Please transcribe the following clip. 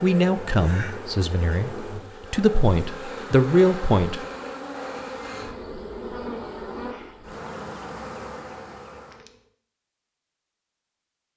We now come, says Veneering, to the point, the real point.